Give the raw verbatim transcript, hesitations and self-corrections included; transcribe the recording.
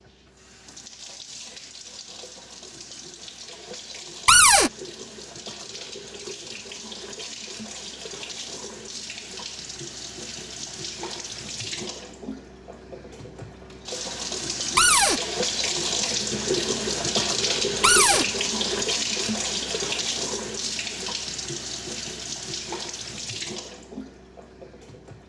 (no speech)